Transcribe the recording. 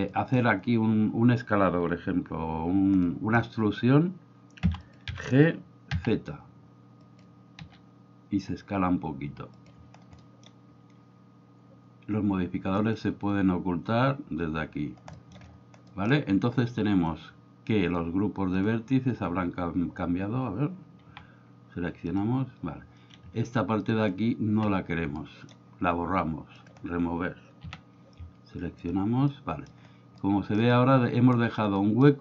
hacer aquí un escalador, por ejemplo, una extrusión GZ y se escala un poquito. Los modificadores se pueden ocultar desde aquí, ¿vale? Entonces tenemos que los grupos de vértices habrán cambiado. A ver, seleccionamos, vale. Esta parte de aquí no la queremos, la borramos, remover, seleccionamos, vale. Como se ve ahora, hemos dejado un hueco